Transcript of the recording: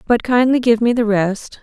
but kindly give me the rest.